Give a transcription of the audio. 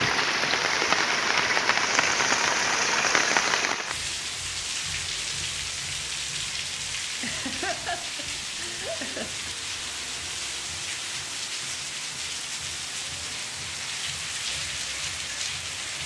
(no speech)